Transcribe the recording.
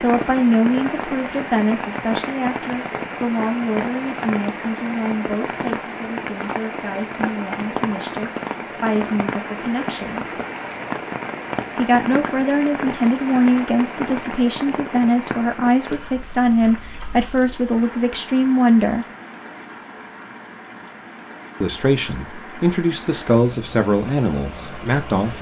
Philip by no means approved of Venice, especially after the long loitering in Ena, thinking that in both places there was danger of Guy's being led into mischief by his musical connections. He got no further in his intended warning against the dissipations of Venice, for her eyes were fixed on him at first with a look of extreme wonder. Illustration introduced the skulls of several animals, mapped off